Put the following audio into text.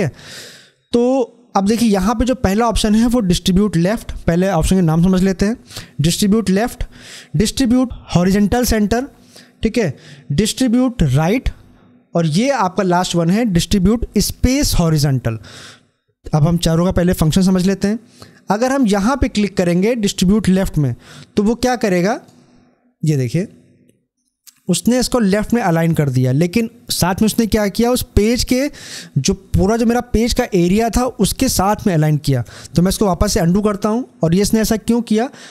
है। तो अब देखिए यहाँ पे जो पहला ऑप्शन है वो डिस्ट्रीब्यूट लेफ्ट, पहले ऑप्शन के नाम समझ लेते हैं। Distribute left, distribute horizontal centre, ठीक है, डिस्ट्रीब्यूट राइट, और ये आपका लास्ट वन है डिस्ट्रीब्यूट स्पेस हॉरिजेंटल। अब हम चारों का पहले फंक्शन समझ लेते हैं। अगर हम यहाँ पे क्लिक करेंगे डिस्ट्रीब्यूट लेफ्ट में, तो वो क्या करेगा, ये देखिए उसने इसको लेफ्ट में अलाइन कर दिया, लेकिन साथ में उसने क्या किया, उस पेज के जो पूरा जो मेरा पेज का एरिया था उसके साथ में अलाइन किया। तो मैं इसको वापस से अंडू करता हूँ। और ये इसने ऐसा क्यों किया,